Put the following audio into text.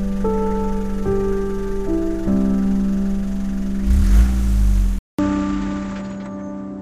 (no speech)